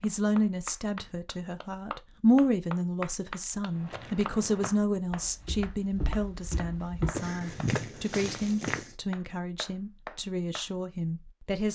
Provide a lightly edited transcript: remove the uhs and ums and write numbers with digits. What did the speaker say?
His loneliness stabbed her to her heart, more even than the loss of her son, and because there was no one else, she had been impelled to stand by his side, to greet him, to encourage him, to reassure him that his